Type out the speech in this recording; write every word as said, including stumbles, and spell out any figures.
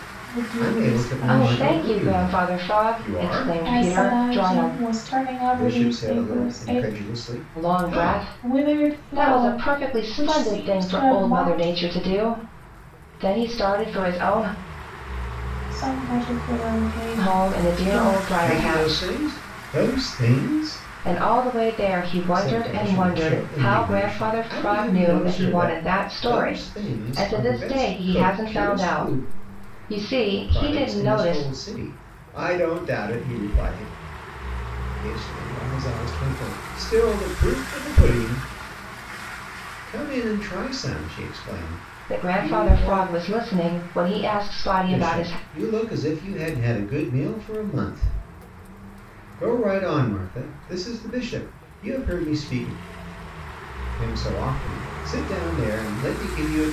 Oh, thank you, Grandfather Frog, exclaimed Peter, drawing a was turning over the newspapers. A long breath. Withered. That was a perfectly splendid thing for old Mother Nature to do. Then he started for his own home in the dear old briar house. Those things? And all the way there he wondered and wondered how Grandfather Frog knew that he wanted that story. And to this day he hasn't found out. You see, he didn't notice. I don't doubt it, he replied. His eyes twinkled. Still, the proof of the pudding. Come in and try some, she exclaimed. But Grandfather Frog was listening when he asked Spotty about his... You look as if you hadn't had a good meal for a month. Go right on, Martha. This is the bishop. You have heard me speak to him so often. Sit down there and let me give you a